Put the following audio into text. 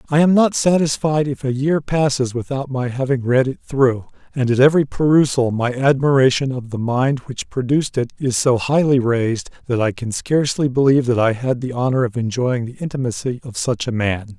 I am not satisfied if a year passes without my having read it through, and at every perusal my admiration of the mind which produced it is so highly raised that I can scarcely believe that I had the honor of enjoying the intimacy of such a man.